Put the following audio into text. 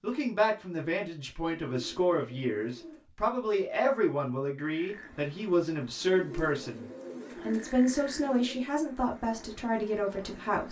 Looking back from the vantage point of a score of years, probably everyone will agree that he was an absurd person. And it's been so snowy she hasn't thought best to try to get over to the house.